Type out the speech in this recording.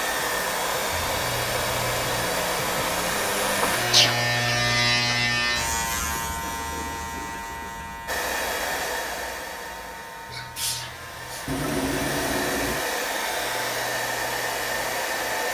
(no speech)